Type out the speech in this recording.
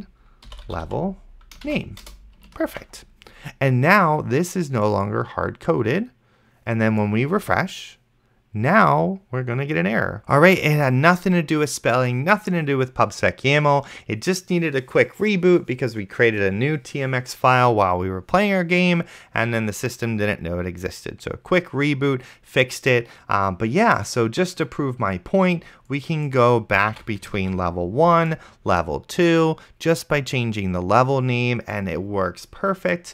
level name. Perfect. And now this is no longer hard-coded. And then when we refresh, now we're going to get an error. All right, it had nothing to do with spelling, nothing to do with PubSpec YAML. It just needed a quick reboot because we created a new TMX file while we were playing our game, and then the system didn't know it existed. So a quick reboot fixed it. But yeah, so just to prove my point, we can go back between level 1, level 2, just by changing the level name, and it works perfect.